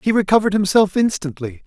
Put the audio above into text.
He recovered himself instantly,